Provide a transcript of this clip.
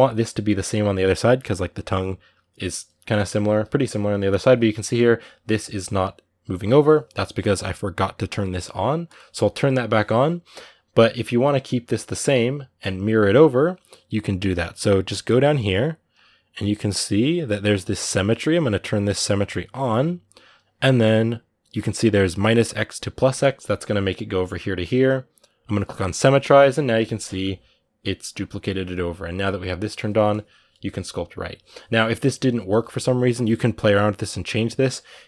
I want this to be the same on the other side because like the tongue is kind of similar, pretty similar on the other side, but you can see here, this is not moving over. That's because I forgot to turn this on. So I'll turn that back on. But if you want to keep this the same and mirror it over, you can do that. So just go down here and you can see that there's this symmetry. I'm going to turn this symmetry on, and then you can see there's -x to +x. That's going to make it go over here to here. I'm going to click on symmetrize, and now you can see it's duplicated it over. And now that we have this turned on, you can sculpt right. Now, if this didn't work for some reason, you can play around with this and change this.